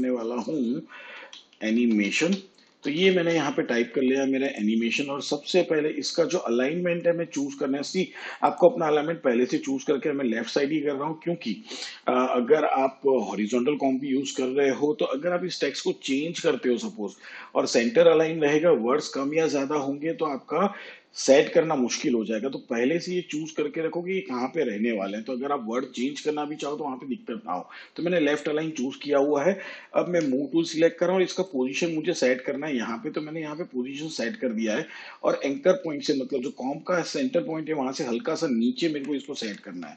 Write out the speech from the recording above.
वाला हूँ एनिमेशन। तो ये मैंने यहाँ पे टाइप कर लिया मेरा एनिमेशन, और सबसे पहले इसका जो अलाइनमेंट है मैं चूज करना है। सी आपको अपना अलाइनमेंट पहले से चूज करके मैं लेफ्ट साइड ही कर रहा हूँ, क्योंकि अगर आप हॉरिजॉन्टल कॉम्प यूज कर रहे हो तो अगर आप इस टेक्स्ट को चेंज करते हो सपोज और सेंटर अलाइन रहेगा, वर्ड्स कम या ज्यादा होंगे तो आपका सेट करना मुश्किल हो जाएगा। तो पहले से ये चूज करके रखो कि कहाँ पे रहने वाले हैं, तो अगर आप वर्ड चेंज करना भी चाहो तो वहां पे दिक्कत ना हो। तो मैंने लेफ्ट अलाइन चूज किया हुआ है। अब मैं मूव टूल सिलेक्ट कर रहा हूँ, इसका पोजीशन मुझे सेट करना है यहाँ पे, तो मैंने यहाँ पे पोजीशन सेट कर दिया है। और एंकर पॉइंट से मतलब जो कॉम्प का सेंटर पॉइंट है वहां से हल्का सा नीचे मेरे को इसको सेट करना है।